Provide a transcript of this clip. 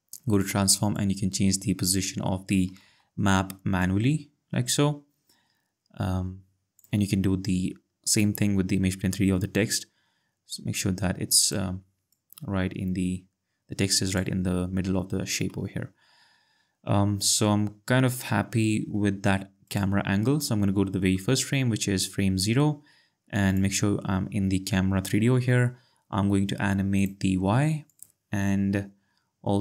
Go to transform and you can change the position of the map manually like so. And you can do the same thing with the image plane 3D of the text. So make sure that it's right in the text is right in the middle of the shape over here. So I'm kind of happy with that camera angle. So I'm going to go to the very first frame, which is frame 0, and make sure I'm in the camera 3D over here. I'm going to animate the Y and